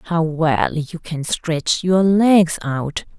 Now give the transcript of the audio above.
how well you can stretch your legs out.